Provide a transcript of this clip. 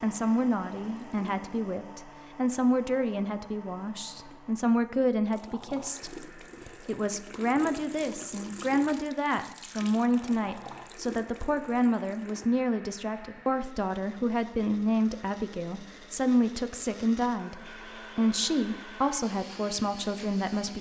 And some were naughty and had to be whipped, and some were dirty and had to be washed, and some were good and had to be kissed. It was Grandma do this and Grandma do that from morning to night, so that the poor grandmother was nearly distracted. The fourth daughter, who had been named Abigail, suddenly took sick and died. And she also had 4 small children that must be